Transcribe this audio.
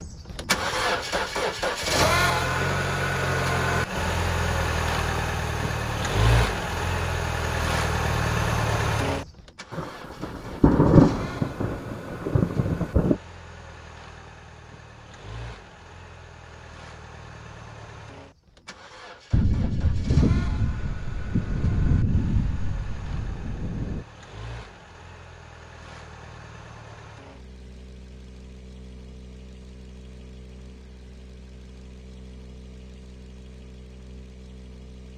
(no speech)